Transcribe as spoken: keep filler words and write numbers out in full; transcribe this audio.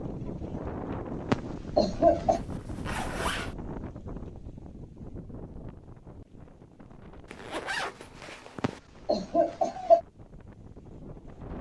(no speech)